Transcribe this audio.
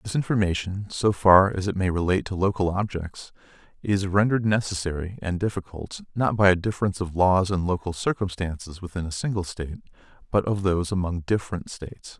This information, so far as it may relate to local objects, is rendered necessary and difficult not by a difference of laws and local circumstances within a single state, but of those among different states.